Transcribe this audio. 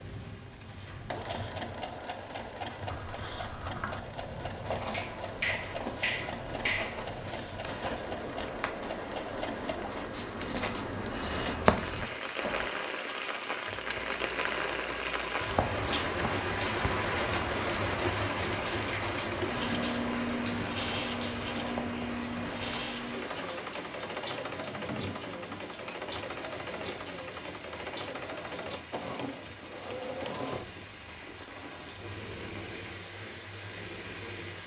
(no speech)